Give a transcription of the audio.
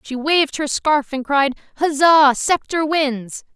She waved her scarf and cried, "Huzzah! Scepter wins!"